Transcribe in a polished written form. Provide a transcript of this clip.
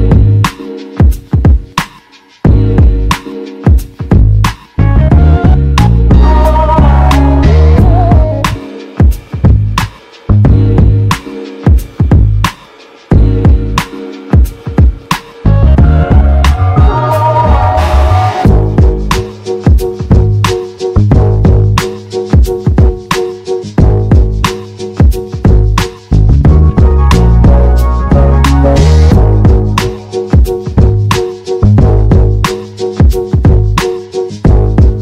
(no speech)